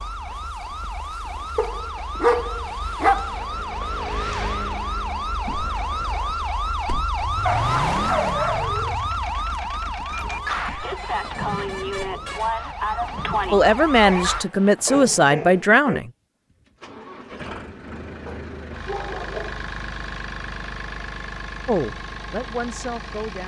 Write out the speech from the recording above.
Will ever manage to commit suicide by drowning? Oh, let oneself go down.